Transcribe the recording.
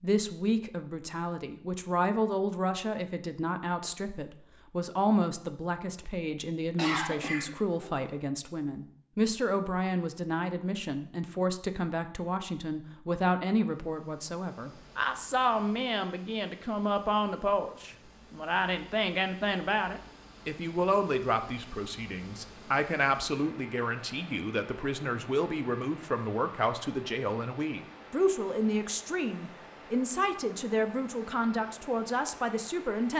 This week of brutality, which rivaled old Russia if it did not outstrip it, was almost the blackest page in the administration's cruel fight against women. Mr. O'Brien was denied admission and forced to come back to Washington without any report whatsoever. I saw men begin to come up on the porch, but I didn't think anything about it. If you will only drop these proceedings, I can absolutely guarantee you that the prisoners will be removed from the workhouse to the jail in a week. Brutal in the extreme, incited to their brutal conduct towards us by the superintendent.